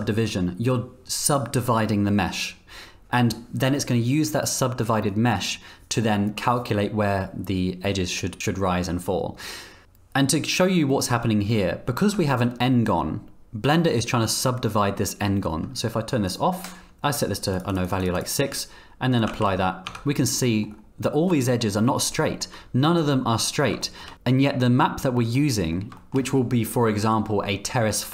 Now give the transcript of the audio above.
division, you're subdividing the mesh. And then it's going to use that subdivided mesh to then calculate where the edges should rise and fall. And to show you what's happening here, because we have an n-gon, Blender is trying to subdivide this n-gon. So if I turn this off, I set this to, I don't know, value like 6, and then apply that, we can see that all these edges are not straight. None of them are straight. And yet the map that we're using, which will be, for example, a terrace